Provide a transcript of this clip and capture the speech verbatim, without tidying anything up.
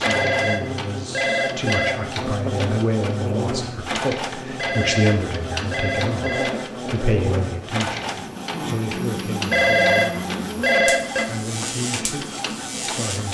There's too much occupied in the way and the loss of her coat, which the undertaker had taken off to pay him any attention. So he threw a king and when he came to, saw him